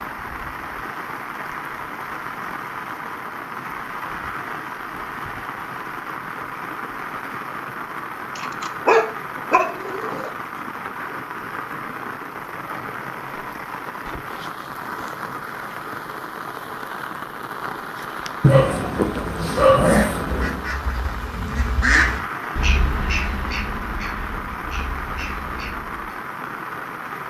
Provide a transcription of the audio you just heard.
(no speech)